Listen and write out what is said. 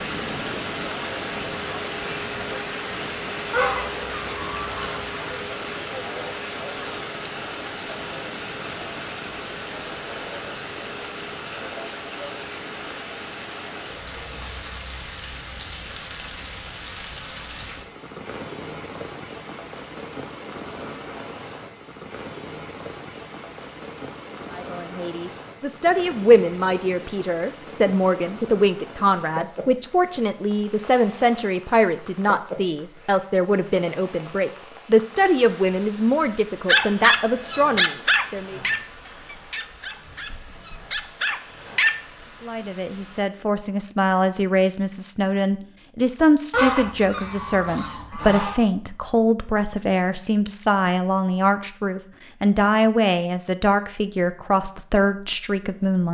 The study of women, my dear Peter, said Morgan, with a wink at Conrad, which fortunately the 7th century pirate did not see, else there would have been an open break. The study of women is more difficult than that of astronomy. Light of it, he said, forcing a smile as he raised Mrs. Snowdon. It is some stupid joke of the servants, but a faint, cold breath of air seemed to sigh along the arched roof and die away as the dark figure crossed the third streak of moonlight.